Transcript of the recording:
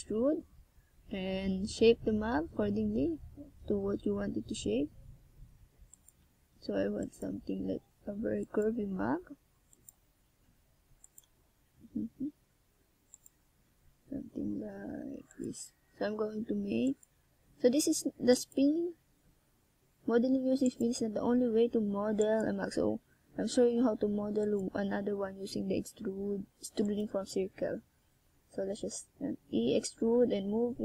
extrude and shape the map accordingly to what you want it to shape. So I want something like a very curvy map. Something like this. So I'm going to make, so this is the spin. Modeling using spin is not the only way to model a map. So I'm showing you how to model another one using the extruding from circle. So let's just extrude and move